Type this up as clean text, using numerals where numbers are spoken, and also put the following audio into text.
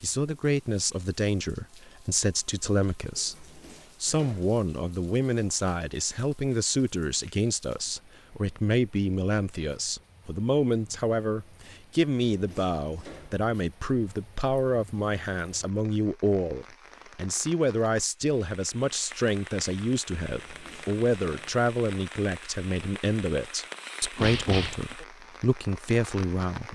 He saw the greatness of the danger and said to Telemachus, "Some one of the women inside is helping the suitors against us, or it may be Melanthius. For the moment, however, give me the bow, that I may prove the power of my hands among you all, and see whether I still have as much strength as I used to have, or whether travel and neglect have made an end of it." The great Walter, looking fearfully round,